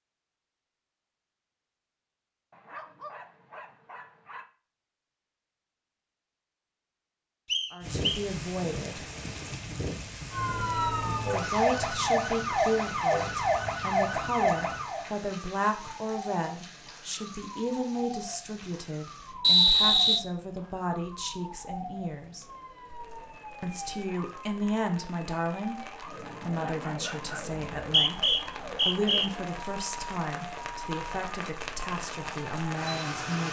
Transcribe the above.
Are to be avoided. The white should be clear white, and the color, whether black or red, should be evenly distributed in patches over the body, cheeks, and ears. "It's to you in the end, my darling," the mother ventured to say at length, alluding for the first time to the effect of the catastrophe on Marian's